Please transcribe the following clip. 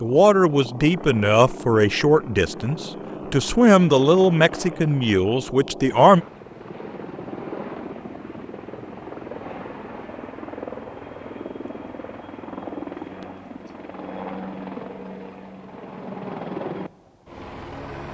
The water was deep enough for a short distance to swim the little Mexican mules which the army